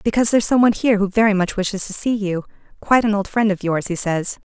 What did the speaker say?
because there's someone here who very much wishes to see you. Quite an old friend of yours, he says.